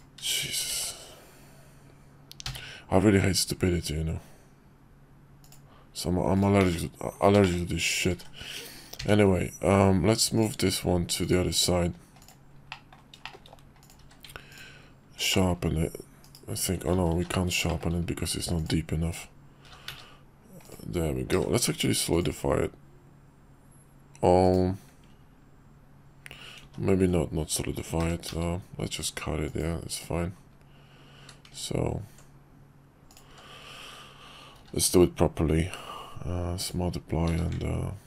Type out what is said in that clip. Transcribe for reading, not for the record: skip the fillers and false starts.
Jesus. I really hate stupidity, you know. So I'm allergic to this shit. Anyway, let's move this one to the other side. Sharpen it. I think, oh no, we can't sharpen it because it's not deep enough. There we go. Let's actually solidify it. Maybe not solidify it. Let's just cut it. Yeah, it's fine. So let's do it properly. Let's multiply and